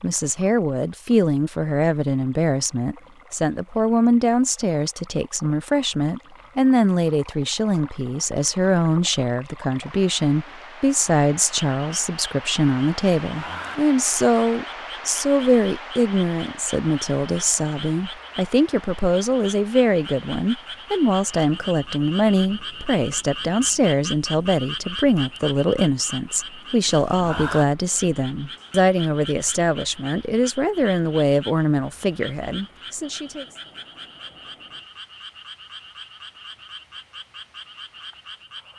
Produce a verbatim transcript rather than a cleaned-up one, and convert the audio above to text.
Missus Harewood, feeling for her evident embarrassment, sent the poor woman downstairs to take some refreshment, and then laid a three-shilling piece as her own share of the contribution, besides Charles' subscription on the table. "I am so, so very ignorant," said Matilda, sobbing. "I think your proposal is a very good one, and whilst I am collecting the money, pray step downstairs and tell Betty to bring up the little innocents. We shall all be glad to see them. Presiding over the establishment, it is rather in the way of ornamental figurehead, since she takes..."